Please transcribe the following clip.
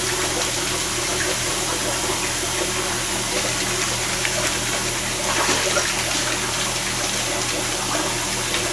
(no speech)